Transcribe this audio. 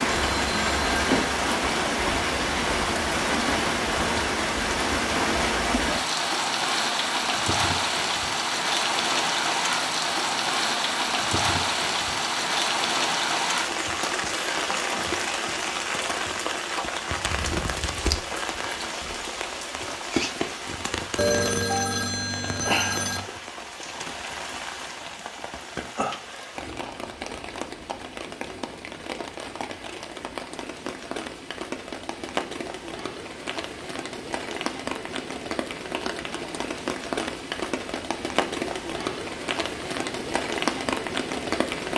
(no speech)